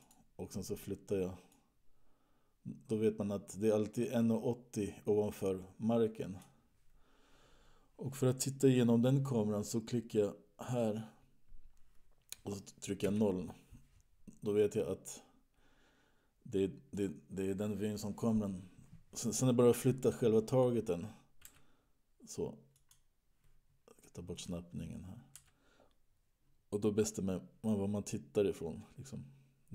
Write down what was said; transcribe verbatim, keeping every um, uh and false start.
Och sen så flyttar jag. Då vet man att det är alltid en komma åttio ovanför marken. Och för att titta igenom den kameran så klickar jag här. Och så trycker jag noll. Då vet jag att det, det, det är den vyn som kameran. Sen, sen är det bara att flytta själva targeten. Så. Jag ska ta bort snappningen här. Och då bestämmer man vad man tittar ifrån. Liksom.